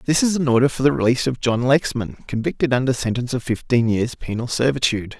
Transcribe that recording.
This is an order for the release of John Lexman, convicted under sentence of 15 years penal servitude.